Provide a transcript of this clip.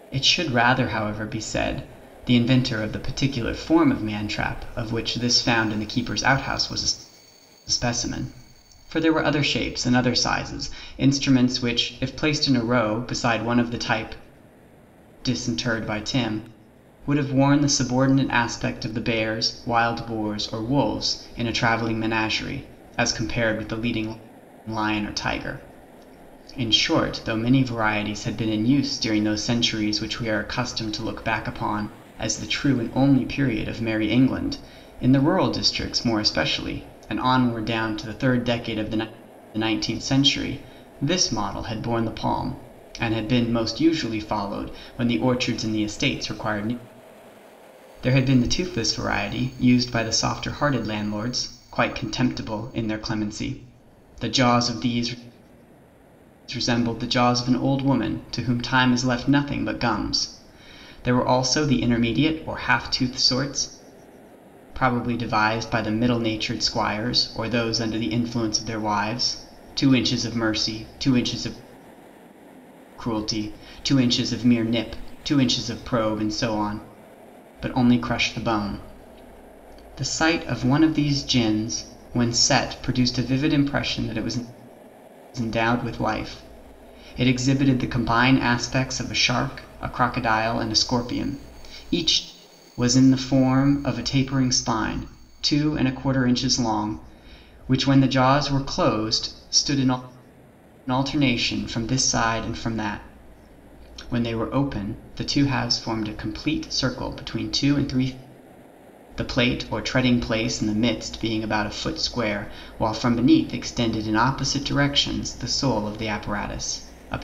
It should rather, however, be said, the inventor of the particular form of man-trap of which this found in the keeper's outhouse was a specimen. For there were other shapes and other sizes, instruments which, if placed in a row beside one of the type disinterred by Tim, would have worn the subordinate aspect of the bears, wild boars, or wolves in a traveling menagerie, as compared with the leading lion or tiger. In short, though many varieties had been in use during those centuries which we are accustomed to look back upon as the true and only period of Merry England, in the rural districts more especially, and onward down to the third decade of the 19th century, this model had borne the palm, and had been most usually followed when the orchards and the estates required new. There had been the toothless variety, used by the softer-hearted landlords, quite contemptible in their clemency. The jaws of these resembled the jaws of an old woman to whom time has left nothing but gums. There were also the intermediate or half-toothed sorts, probably devised by the middle-natured squires, or those under the influence of their wives. 2 inches of mercy, 2 inches of cruelty, 2 inches of mere nip, 2 inches of probe, and so on, but only crushed the bone. The sight of one of these gins, when set, produced a vivid impression that it was endowed with life. It exhibited the combined aspects of a shark, a crocodile, and a scorpion. Each was in the form of a tapering spine, 2 1/4 inches long, which when the jaws were closed stood in alternation from this side and from that. When they were open, the 2 halves formed a complete circle between 2 and 3 feet, the plate or treading place in the midst being about 1 foot square, while from beneath extended in opposite directions the sole of the apparatus,